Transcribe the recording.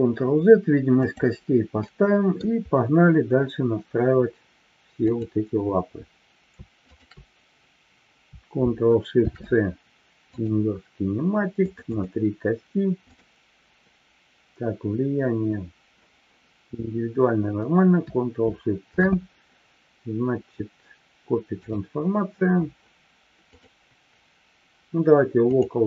Ctrl-Z, видимость костей поставим и погнали дальше настраивать все вот эти лапы. Ctrl-Shift-C, Inverse Kinematic на 3 кости. Так, влияние индивидуальное нормально, Ctrl-Shift-C, значит, копия трансформация. Ну, давайте Local